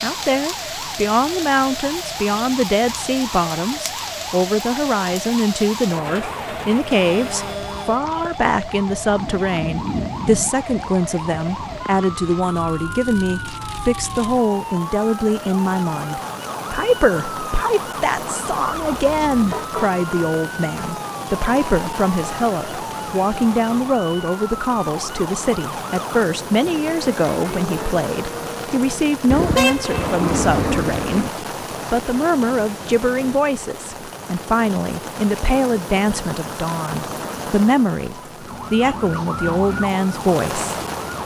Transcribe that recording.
Out there, beyond the mountains, beyond the Dead Sea bottoms, over the horizon and to the north, in the caves, far back in the subterrane, this second glimpse of them, added to the one already given me, fixed the whole indelibly in my mind. "Piper, pipe that song again!" cried the old man, the piper from his hillock, walking down the road over the cobbles to the city. At first, many years ago, when he played, he received no answer from the subterrane, but the murmur of gibbering voices, and finally, in the pale advancement of dawn, the memory, the echoing of the old man's voice.